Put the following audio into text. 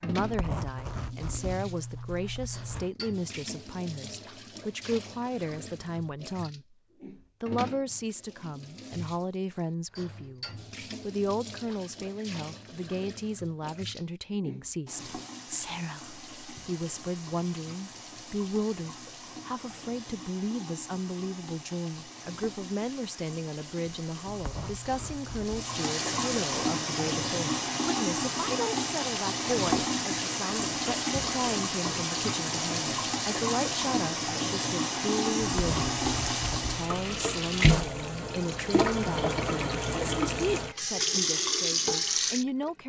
Her mother had died, and Sarah was the gracious, stately mistress of Pinehurst, which grew quieter as the time went on. The lovers ceased to come, and holiday friends grew few. With the old colonel's failing health, the gaieties and lavish entertaining ceased. "Sarah," he whispered, wondering, bewildered, half afraid to believe this unbelievable joy. A group of men were standing on a bridge in the hollow, discussing Colonel Stuart's funeral of the day before. "Goodness, if I don't settle that boy!" as the sound of fretful crying came from the kitchen behind her. As the light shot up, she stood clearly revealed in it, a tall, slender woman in a trailing gown of green. "Speak," said Edith gravely, "and you know